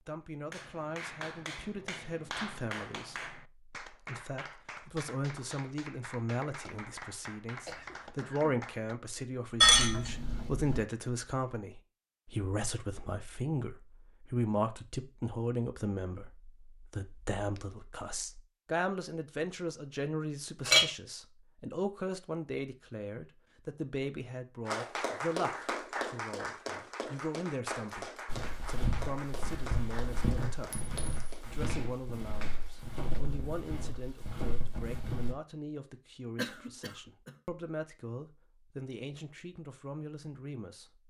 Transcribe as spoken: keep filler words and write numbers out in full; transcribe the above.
dumping other clients having the putative head of two families. In fact, it was owing to some legal informality in these proceedings that Roaring Camp, a city of refuge, was indebted to his company. "He wrestled with my finger," he remarked to Tipton, holding up the member. "The damned little cuss." Gamblers and adventurers are generally superstitious, and Oakhurst one day declared that the baby had brought the luck to Roaring Camp. "You go in there, Stumpy," said a prominent citizen known as Old Tuck, addressing one of the loungers. Only one incident occurred to break the monotony of the curious procession. Problematical than the ancient treatment of Romulus and Remus,